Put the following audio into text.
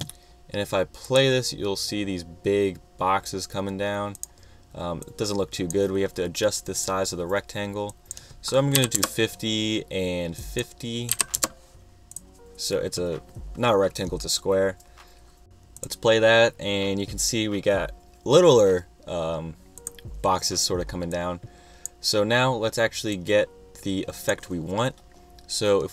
And if I play this, you'll see these big boxes coming down. It doesn't look too good. We have to adjust the size of the rectangle. So I'm going to do 50 and 50. So it's not a rectangle, it's a square. Let's play that, and you can see we got littler boxes sort of coming down. So now let's actually get the effect we want. So if